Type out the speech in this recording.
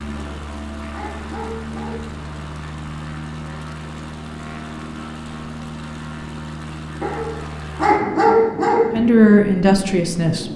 Render industriousness.